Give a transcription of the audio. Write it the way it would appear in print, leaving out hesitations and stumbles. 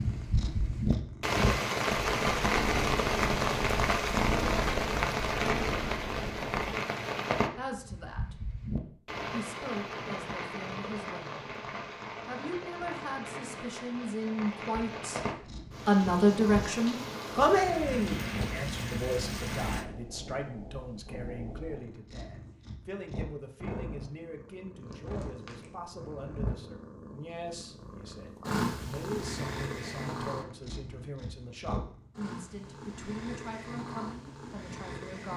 As to that, he spoke as though feeling his way. Have you ever had suspicions in quite another direction? Come in! Answered the voice of the guide, its strident tones carrying clearly to Dan, filling him with a feeling as near akin to joy as was possible under the surface. Yes, he said. There is something in Sanatorius' interference in the shop. An instant between the Trifler coming and the Trifler gone.